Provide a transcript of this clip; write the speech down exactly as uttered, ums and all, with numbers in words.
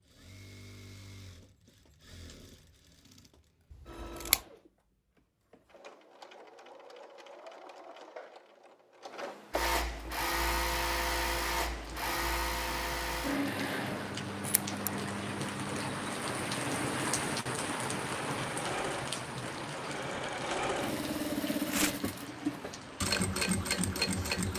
(no speech)